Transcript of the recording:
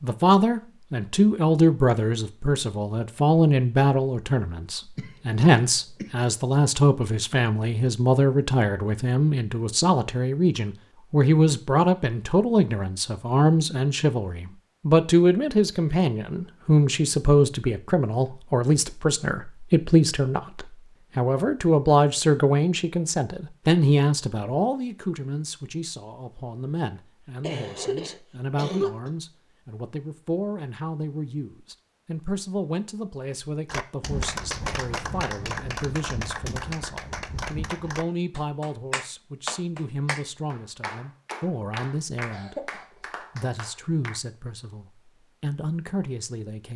The father and 2 elder brothers of Percival had fallen in battle or tournaments, and hence, as the last hope of his family, his mother retired with him into a solitary region, where he was brought up in total ignorance of arms and chivalry. But to admit his companion, whom she supposed to be a criminal, or at least a prisoner, it pleased her not. However, to oblige Sir Gawain she consented. Then he asked about all the accoutrements which he saw upon the men, and the horses, and about the arms, and what they were for, and how they were used. And Percival went to the place where they kept the horses that carried firewood and provisions for the castle. And he took a bony piebald horse, which seemed to him the strongest of them, for on this errand. That is true, said Percival, and uncourteously they came.